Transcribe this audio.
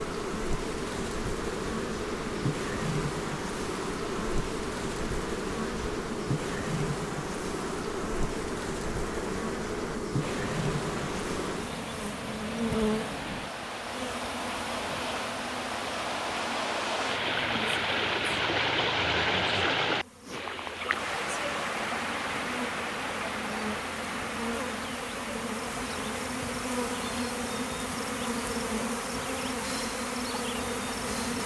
(no speech)